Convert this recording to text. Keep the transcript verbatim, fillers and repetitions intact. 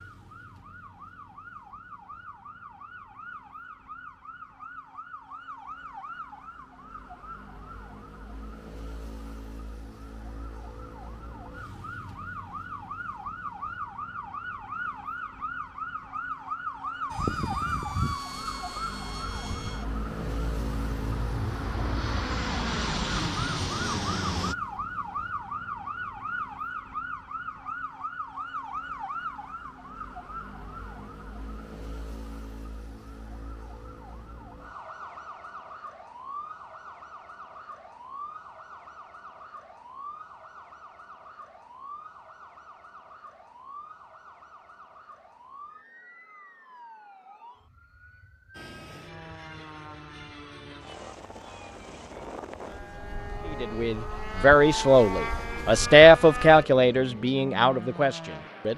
With very slowly, a staff of calculators being out of the question.